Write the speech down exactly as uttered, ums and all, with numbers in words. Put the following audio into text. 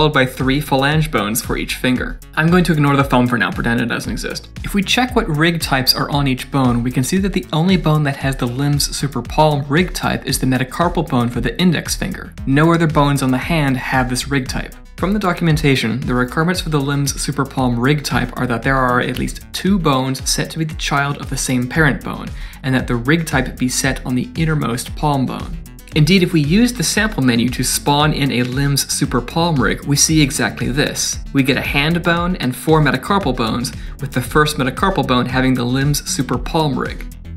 followed by three phalange bones for each finger. I'm going to ignore the thumb for now, pretend it doesn't exist. If we check what rig types are on each bone, we can see that the only bone that has the limbs suprapalm rig type is the metacarpal bone for the index finger. No other bones on the hand have this rig type. From the documentation, the requirements for the limbs suprapalm rig type are that there are at least two bones set to be the child of the same parent bone, and that the rig type be set on the innermost palm bone. Indeed, if we use the sample menu to spawn in a limbs suprapalm rig, we see exactly this. We get a hand bone and four metacarpal bones, with the first metacarpal bone having the limbs suprapalm rig.